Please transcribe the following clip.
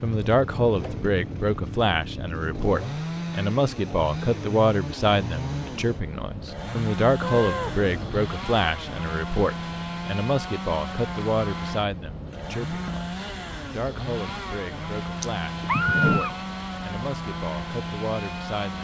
From the dark hull of the brig broke a flash and a report, and a musket ball cut the water beside them with a chirping noise. From the dark hull of the brig broke a flash and a report, and a musket ball cut the water beside them with a chirping noise. The dark hull of the brig broke a flash and a report, and a musket ball cut the water beside them.